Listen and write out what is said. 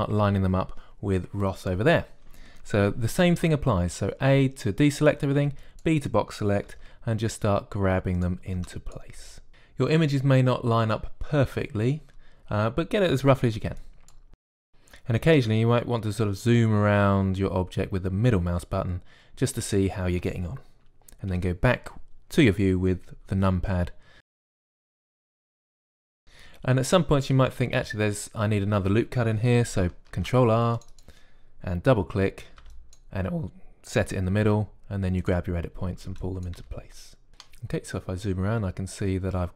lining them up with Ross over there. So the same thing applies. So A to deselect everything, B to box select, and just start grabbing them into place. Your images may not line up perfectly, but get it as roughly as you can. And occasionally you might want to sort of zoom around your object with the middle mouse button just to see how you're getting on. And then go back to your view with the numpad. And at some points you might think, actually I need another loop cut in here, so Control R and double click, and it will set it in the middle, and then you grab your edit points and pull them into place. Okay, so if I zoom around I can see that I've